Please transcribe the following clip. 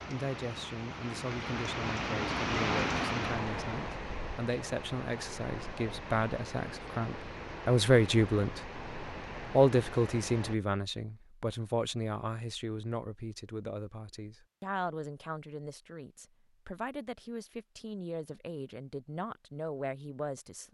Indigestion and the soggy condition of my clothes kept me awake for some time last night, and the exceptional exercise gives bad attacks of cramp. I was very jubilant. All difficulties seemed to be vanishing, but unfortunately our art history was not repeated with the other parties. A child was encountered in the streets, provided that he was 15 years of age and did not know where he was to sleep.